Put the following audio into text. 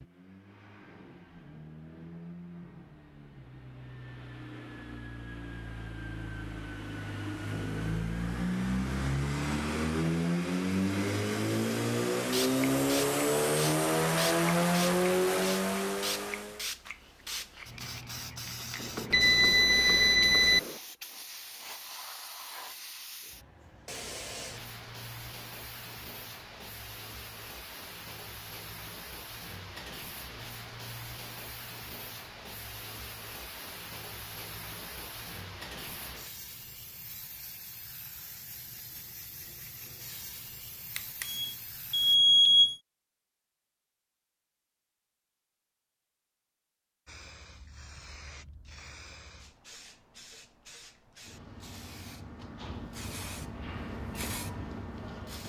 (no speech)